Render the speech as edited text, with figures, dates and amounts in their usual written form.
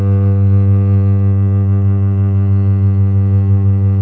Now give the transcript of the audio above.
(no speech)